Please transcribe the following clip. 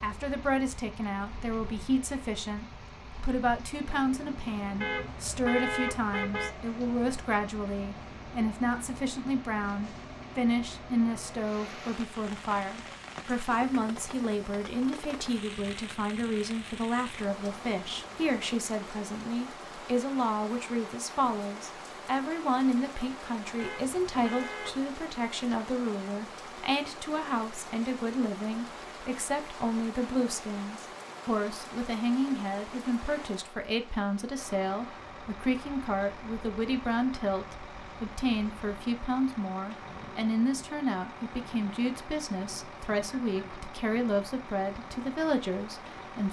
After the bread is taken out, there will be heat sufficient. Put about 2 pounds in a pan, stir it a few times. It will roast gradually, and if not sufficiently brown, finish in a stove or before the fire. For 5 months he labored indefatigably to find a reason for the laughter of the fish. Here, she said presently, is a law which reads as follows. Everyone in the Pink Country is entitled to the protection of the ruler, and to a house and a good living, except only the Blueskins. Horse with a hanging head had been purchased for 8 pounds at a sale. A creaking cart with a witty brown tilt obtained for a few pounds more, and in this turnout it became Jude's business thrice a week to carry loaves of bread to the villagers and